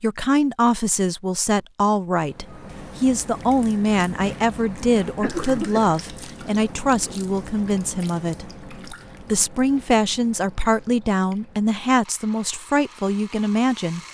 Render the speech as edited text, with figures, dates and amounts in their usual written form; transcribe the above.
Your kind offices will set all right. He is the only man I ever did or could love, and I trust you will convince him of it. The spring fashions are partly down, and the hats the most frightful you can imagine.